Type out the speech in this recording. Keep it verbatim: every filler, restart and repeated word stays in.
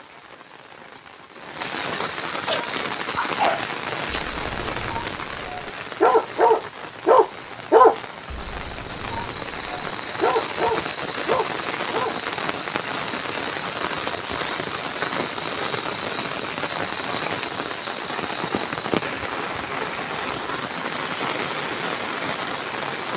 (no speech)